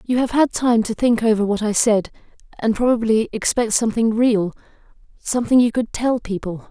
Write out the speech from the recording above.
You have had time to think over what I said, and probably expect something real, something you could tell people.